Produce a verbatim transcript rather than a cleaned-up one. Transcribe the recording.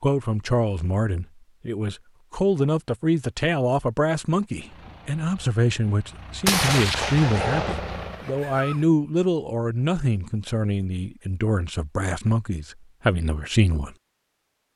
Quote from Charles Martin, "It was cold enough to freeze the tail off a brass monkey," an observation which seemed to me extremely happy, though I knew little or nothing concerning the endurance of brass monkeys, having never seen one.